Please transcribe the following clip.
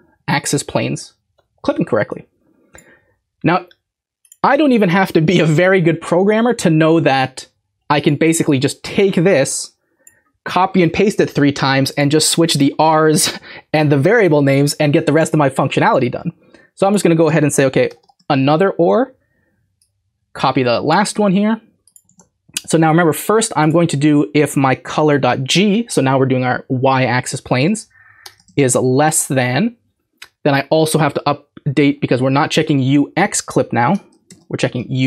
axis planes clipping correctly. Now, I don't even have to be a very good programmer to know that I can basically just take this, copy and paste it 3 times, and just switch the R's and the variable names and get the rest of my functionality done. So I'm just going to go ahead and say, okay, another OR, copy the last one here. So now remember, first I'm going to do if my color.g, so now we're doing our y-axis planes, is less than, then I also have to update, because we're not checking UX clip now, we're checking